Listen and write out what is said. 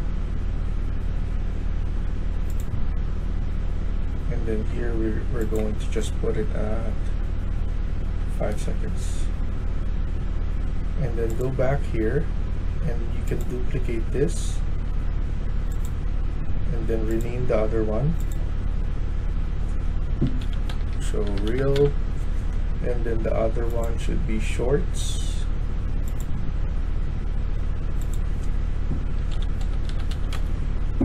And then here we're going to just put it at 5 seconds. And then go back here and you can duplicate this and then rename the other one. So reel, and then the other one should be shorts.